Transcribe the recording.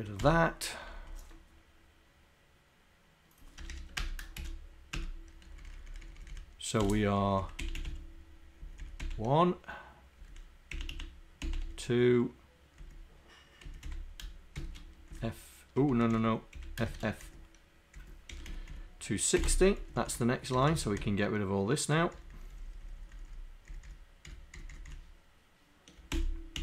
Rid of that. So we are 1, 2, F. Oh no. FF 260. That's the next line, so we can get rid of all this now.